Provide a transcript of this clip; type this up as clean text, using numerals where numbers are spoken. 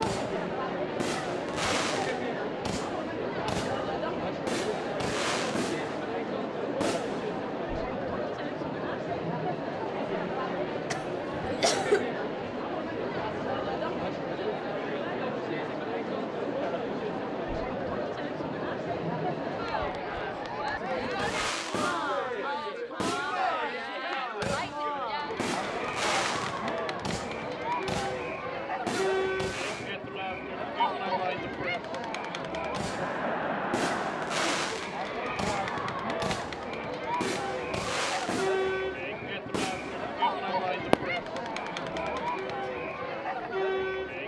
(no speech)